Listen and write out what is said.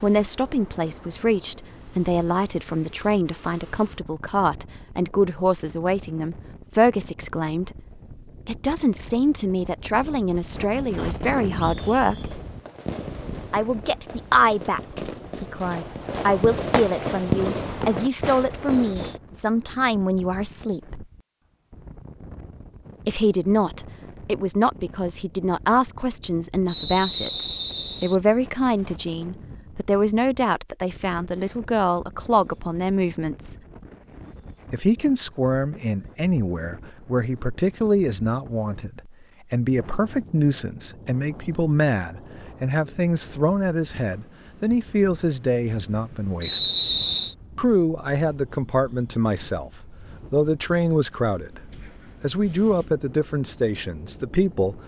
When their stopping place was reached, and they alighted from the train to find a comfortable cart and good horses awaiting them, Fergus exclaimed: "It doesn't seem to me that travelling in Australia is very hard work." "I will get the eye back," he cried. "I will steal it from you, as you stole it from me, some time when you are asleep." If he did not, it was not because he did not ask questions enough about it. They were very kind to Jean, but there was no doubt that they found the little girl a clog upon their movements. If he can squirm in anywhere where he particularly is not wanted, and be a perfect nuisance and make people mad and have things thrown at his head, then he feels his day has not been wasted. True, I had the compartment to myself, though the train was crowded. As we drew up at the different stations, the people,